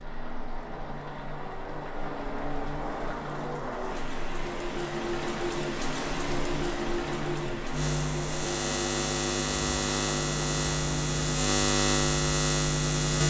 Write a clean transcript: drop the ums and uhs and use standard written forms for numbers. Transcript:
(no speech)